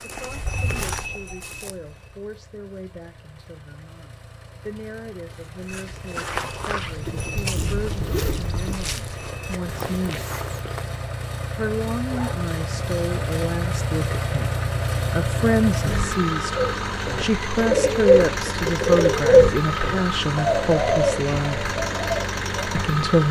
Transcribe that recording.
The thoughts from which she recoiled forced their way back into her mind. The narrative of the nursemaid's discovery became a burden in her mind once more. Her longing eyes stole a last look at him. A frenzy seized her. She pressed her lips to the photograph in a passion of hopeless love. Until